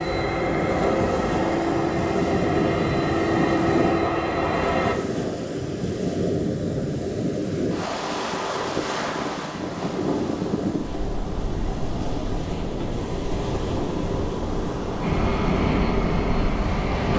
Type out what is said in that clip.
(no speech)